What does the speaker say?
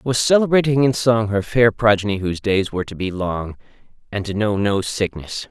was celebrating in song her fair progeny whose days were to be long, and to know no sickness.